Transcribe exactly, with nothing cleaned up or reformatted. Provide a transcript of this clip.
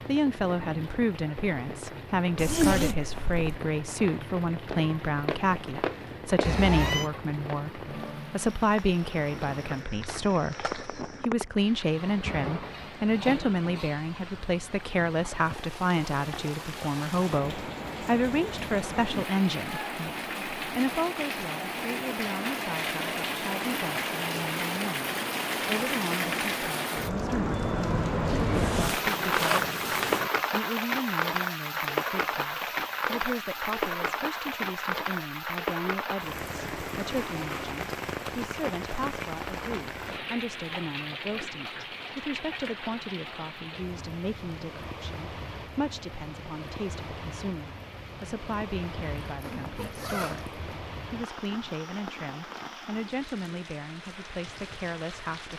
The young fellow had improved in appearance, having discarded his frayed gray suit for one of plain brown khaki, such as many of the workmen wore, a supply being carried by the company's store. He was clean-shaven and trim, and a gentlemanly bearing had replaced the careless, half-defiant attitude of the former hobo. "I've arranged for a special engine, and if all goes well, it will be on the side track of Chadley Jackson on Monday morning, over the long distance track of Mister Martin, and it was even now being made by a big car. It appears that coffee was first introduced into England by Daniel Edwards, a turkey merchant, whose servant Pasqua agreed, understood the manner of roasting it. With respect to the quantity of coffee used in making the decoction, much depends upon the taste of the consumer, a supply being carried by the company's store. He was clean-shaven and trim, and a gentlemanly bearing had replaced the careless, half